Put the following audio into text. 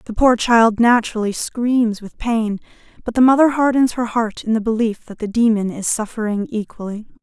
The poor child naturally screams with pain, but the mother hardens her heart in the belief that the demon is suffering equally.